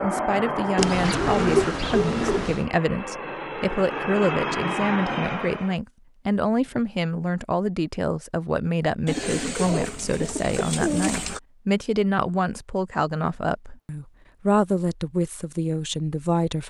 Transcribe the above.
In spite of the young man's obvious repugnance to giving evidence, Ippolit Kirillovich examined him at great length, and only from him learnt all the details of what made up Mitya's romance, so to say, on that night. Mitya did not once pull Kalganov up. Rather let the width of the ocean divide our